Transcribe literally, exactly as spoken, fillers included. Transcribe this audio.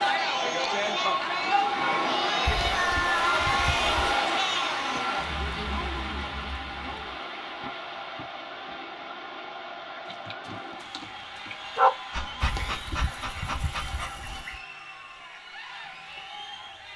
(no speech)